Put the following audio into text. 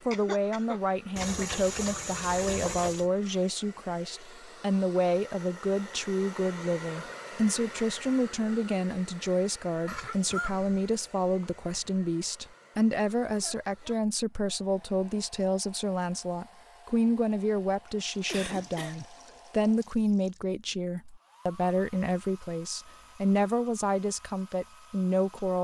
For the way on the right hand betokeneth the highway of our Lord Jesu Christ, and the way of a good, true, good liver. And Sir Tristram returned again unto Joyous Gard, and Sir Palomides followed the questing beast. And ever as Sir Ector and Sir Percival told these tales of Sir Launcelot, Queen Guinevere wept as she should have done. Then the queen made great cheer, the better in every place, and never was I discomfit in no quarrel